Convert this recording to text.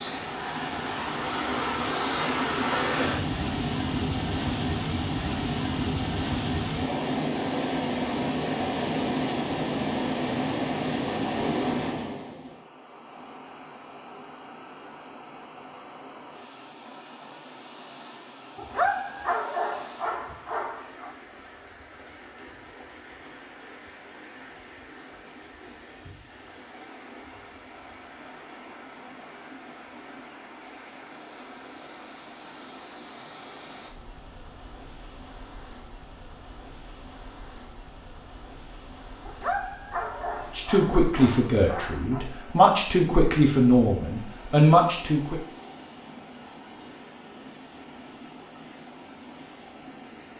Much too quickly for Gertrude, much too quickly for Norman, and much too quick.